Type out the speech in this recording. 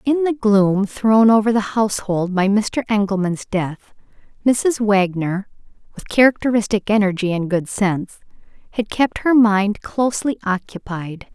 In the gloom thrown over the household by Mr. Engelman's death, Mrs. Wagner, with characteristic energy and good sense, had kept her mind closely occupied